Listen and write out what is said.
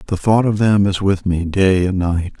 The thought of them is with me day and night.